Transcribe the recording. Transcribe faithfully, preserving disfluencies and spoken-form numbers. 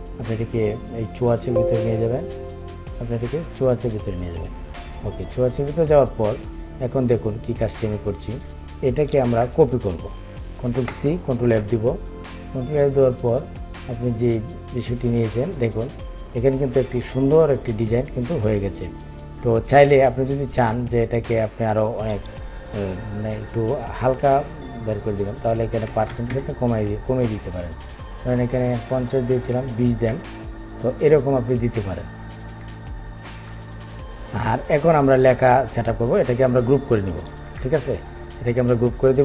আপনি এটিকে এই চুয়াচের ভিতরে নিয়ে যাবেন, আপনি এটিকে চুয়াচের ভিতরে নিয়ে যাবেন। ওকে, চুয়াচের ভিতরে যাওয়ার পর এখন দেখুন কি কাজটি আমি করছি। এটাকে আমরা কপি করব, কন্ট্রোল সি কন্ট্রোল এফ দিব। কন্ট্রোল এফ দেওয়ার পর আপনি যে বিষয়টি নিয়েছেন দেখুন এখানে কিন্তু একটি সুন্দর একটি ডিজাইন কিন্তু হয়ে গেছে। তো চাইলে আপনি যদি চান যে এটাকে আপনি আরও অনেক মানে একটু হালকা বের করে দেবেন, তাহলে এখানে পার্সেন্টেজ আপনি কমাই দিয়ে কমিয়ে দিতে পারেন। কারণ এখানে পঞ্চাশ দিয়েছিলাম, বিশ দেন, তো এরকম আপনি দিতে পারেন। আর এখন আমরা লেখা সেট আপ করবো, এটাকে আমরা গ্রুপ করে নিব। ঠিক আছে, এটাকে আমরা গ্রুপ করে দেব।